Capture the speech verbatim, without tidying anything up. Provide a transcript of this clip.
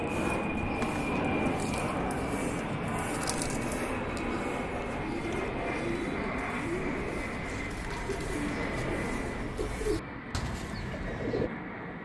(no speech)